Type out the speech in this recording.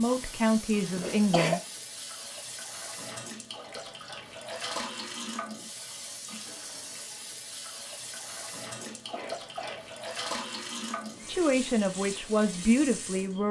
remote counties of England. Situation of which was beautifully